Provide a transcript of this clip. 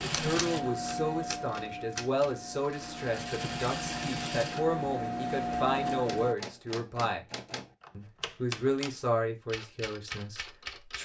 The turtle was so astonished as well as so distressed at the duck's speech that for a moment he could find no words to reply. He was really sorry for his carelessness.